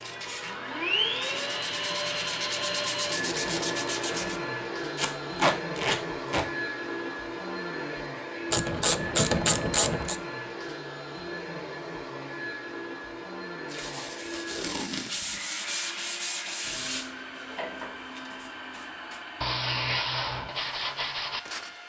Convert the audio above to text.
(no speech)